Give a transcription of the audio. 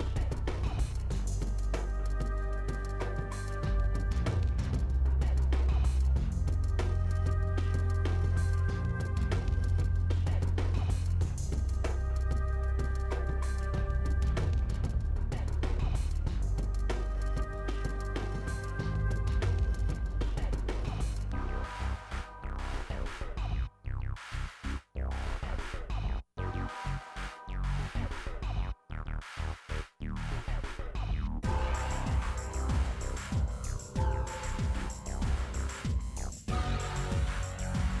(no speech)